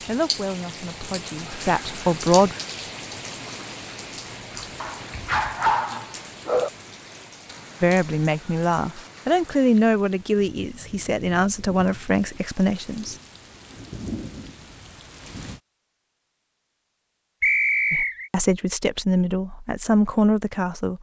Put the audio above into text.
I look well enough on a podgy, fat, or broad. Invariably make me laugh. I don't clearly know what a ghillie is, he said in answer to one of Frank's explanations. Passage with steps in the middle, at some corner of the castle,